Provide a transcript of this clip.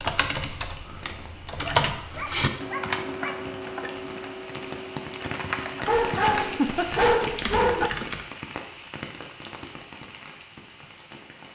(no speech)